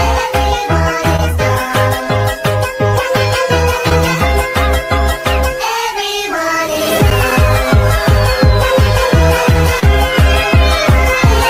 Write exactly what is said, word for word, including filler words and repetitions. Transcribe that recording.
(no speech)